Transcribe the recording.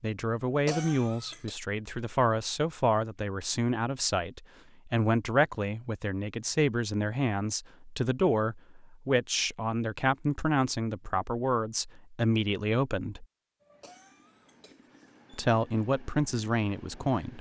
They drove away the mules, who strayed through the forest so far that they were soon out of sight, and went directly, with their naked sabers in their hands, to the door, which, on their captain pronouncing the proper words, immediately opened. Tell in what prince's reign it was coined.